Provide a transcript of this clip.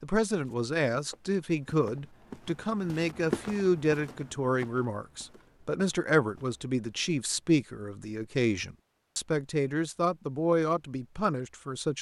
The president was asked, if he could, to come and make a few dedicatory remarks, but Mr. Everett was to be the chief speaker of the occasion. Spectators thought the boy ought to be punished for such